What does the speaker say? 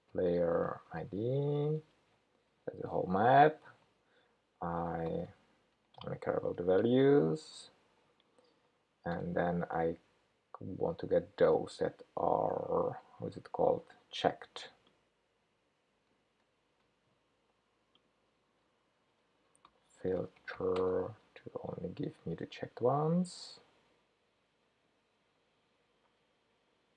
player ID, that's the whole map. I only care about the values, and then I want to get those that are, how is it called, checked. Filter to only give me the checked ones.